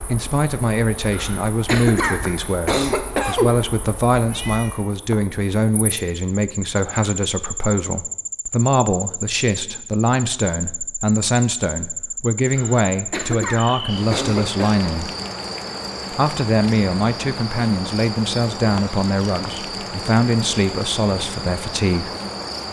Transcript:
In spite of my irritation, I was moved with these words, as well as with the violence my uncle was doing to his own wishes in making so hazardous a proposal. The marble, the schist, the limestone, and the sandstone were giving way to a dark and lustreless lining. After their meal, my two companions laid themselves down upon their rugs and found in sleep a solace for their fatigue.